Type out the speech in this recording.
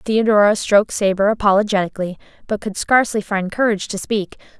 Theodora stroked Saber apologetically, but could scarcely find courage to speak,